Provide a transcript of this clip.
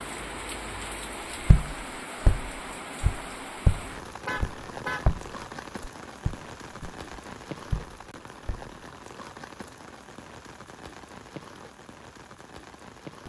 (no speech)